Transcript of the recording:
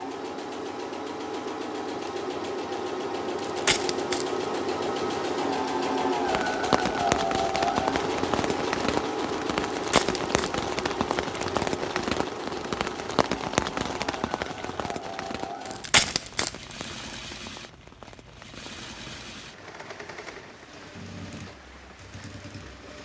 (no speech)